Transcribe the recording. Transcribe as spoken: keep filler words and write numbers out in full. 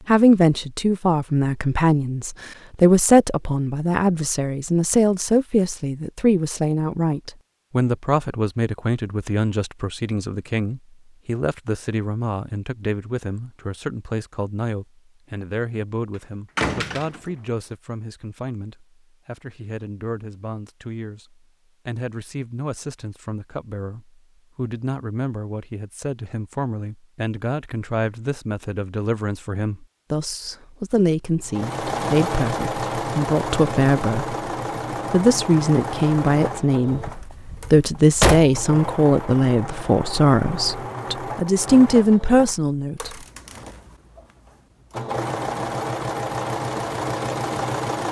Having ventured too far from their companions, they were set upon by their adversaries and assailed so fiercely that three were slain outright. When the prophet was made acquainted with the unjust proceedings of the king, he left the city Ramah and took David with him to a certain place called Naioth, and there he abode with him. But God freed Joseph from his confinement, after he had endured his bonds two years, and had received no assistance from the cupbearer, who did not remember what he had said to him formerly, and God contrived this method of deliverance for him. Thus was the lake and sea made perfect and brought to a fair birth. For this reason it came by its name, though to this day some call it the Lay of the Four Sorrows. A distinctive and personal note